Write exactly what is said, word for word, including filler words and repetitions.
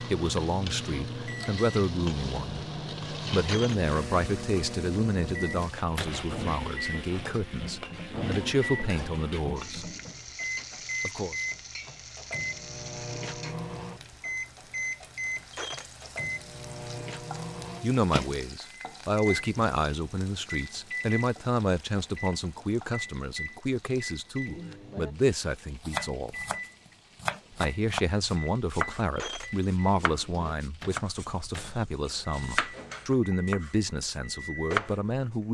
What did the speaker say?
It was a long street, and rather a gloomy one, but here and there a brighter taste had illuminated the dark houses with flowers and gay curtains, and a cheerful paint on the doors. Of course. You know my ways. I always keep my eyes open in the streets, and in my time I have chanced upon some queer customers and queer cases too, but this, I think, beats all. I hear she has some wonderful claret, really marvelous wine, which must have cost a fabulous sum. Shrewd in the mere business sense of the word, but a man who